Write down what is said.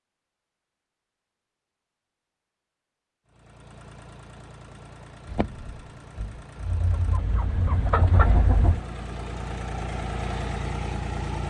(no speech)